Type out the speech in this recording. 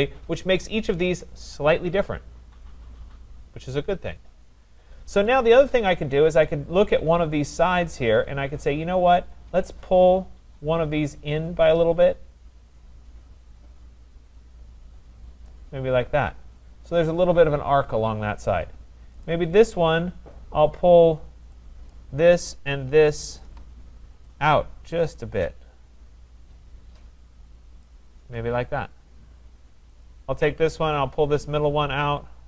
which makes each of these slightly different, which is a good thing. So now the other thing I can do is I could look at one of these sides here, and I could say, you know what, let's pull one of these in by a little bit. Maybe like that. So there's a little bit of an arc along that side. Maybe this one, I'll pull this and this out just a bit. Maybe like that. I'll take this one and I'll pull this middle one out